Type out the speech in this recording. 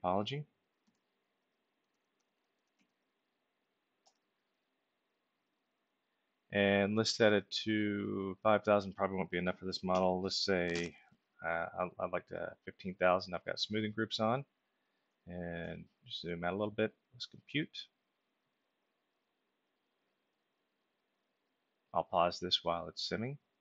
topology. And let's set it to 5,000. Probably won't be enough for this model. Let's say I'd like to 15,000. I've got smoothing groups on. And just zoom out a little bit. Let's compute. I'll pause this while it's simming.